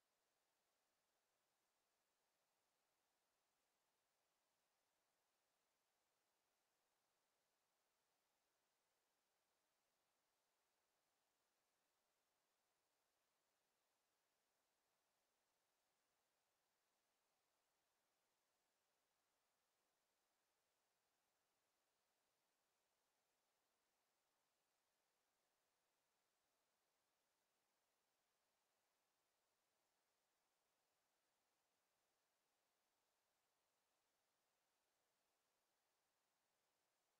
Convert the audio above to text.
(no speech)